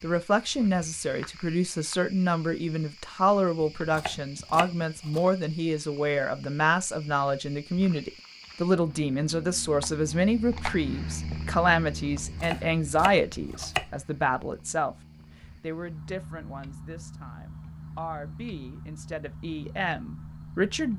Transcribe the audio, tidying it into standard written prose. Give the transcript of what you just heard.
The reflection necessary to produce a certain number even of tolerable productions augments more than he is aware of the mass of knowledge in the community. The little demons are the source of as many reprieves, calamities, and anxieties as the battle itself. They were different ones this time. RB instead of EM. Richard